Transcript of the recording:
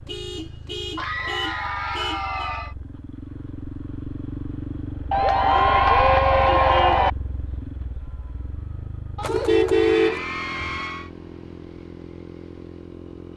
(no speech)